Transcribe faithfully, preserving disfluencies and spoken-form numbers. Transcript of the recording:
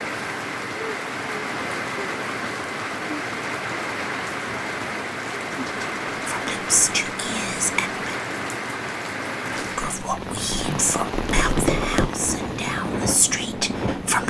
From lips to ears and look of what we hear from out the house and down the street, from